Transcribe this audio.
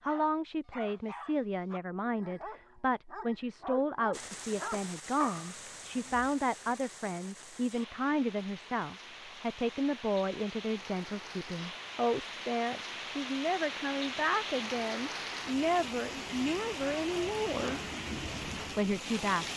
How long she played, Miss Celia never minded, but when she stole out to see if Ben had gone, she found that other friends, even kinder than herself, had taken the boy into their gentle keeping. "Oh, Stan, he's never coming back again. Never, never anymore." When her two baths